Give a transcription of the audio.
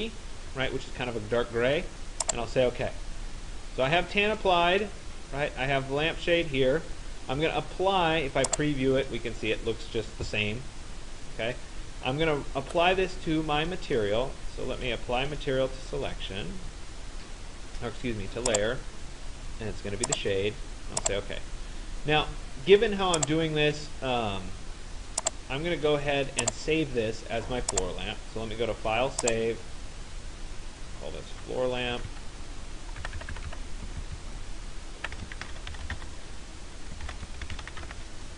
right, which is kind of a dark gray, and I'll say OK. So I have tan applied, right? I have the lampshade here. I'm going to apply, if I preview it, we can see it looks just the same. Okay. I'm going to apply this to my material. So let me apply material to selection, or excuse me, to layer, and it's going to be the shade. I'll say OK. Now, given how I'm doing this, I'm going to go ahead and save this as my floor lamp. So let me go to File, Save, call this floor lamp.